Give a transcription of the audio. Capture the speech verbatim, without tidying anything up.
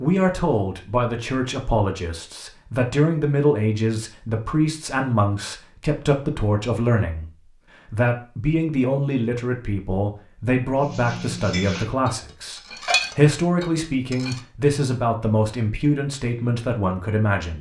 We are told by the church apologists that during the Middle Ages the priests and monks kept up the torch of learning, that being the only literate people, they brought back the study of the classics. Historically speaking, this is about the most impudent statement that one could imagine.